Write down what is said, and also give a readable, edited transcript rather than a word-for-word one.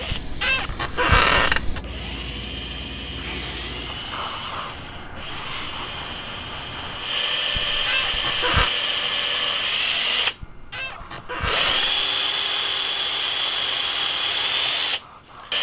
(no speech)